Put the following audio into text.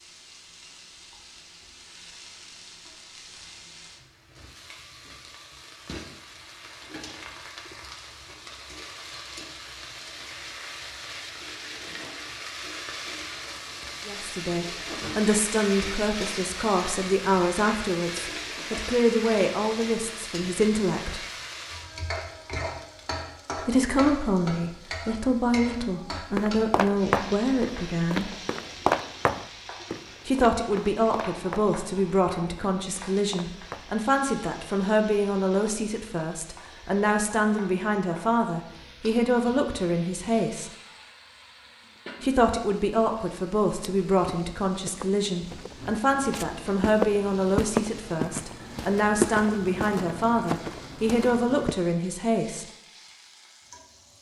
Yesterday, and the stunned, purposeless course of the hours afterwards had cleared away all the mists from his intellect. It has come upon me, little by little, and I don't know where it began. She thought it would be awkward for both to be brought into conscious collision, and fancied that, from her being on a low seat at first, and now standing behind her father, he had overlooked her in his haste. She thought it would be awkward for both to be brought into conscious collision, and fancied that, from her being on a low seat at first, and now standing behind her father, he had overlooked her in his haste.